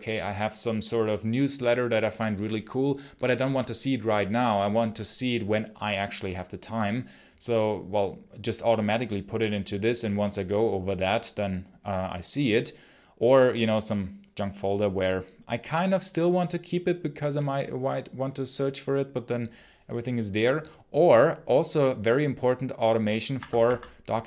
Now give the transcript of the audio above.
Okay, I have some sort of newsletter that I find really cool, but I don't want to see it right now. I want to see it when I actually have the time. So, well, just automatically put it into this, and once I go over that, then I see it. Or, you know, some junk folder where I kind of still want to keep it because I might want to search for it, but then everything is there. Or also very important automation for documents.